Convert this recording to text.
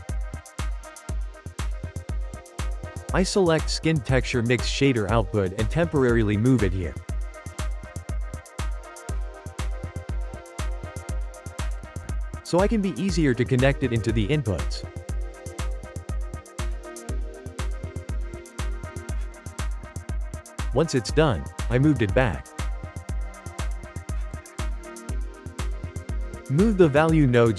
I select Skin Texture Mix Shader Output and temporarily move it here. So I can be easier to connect it into the inputs. Once it's done, I moved it back. Move the value nodes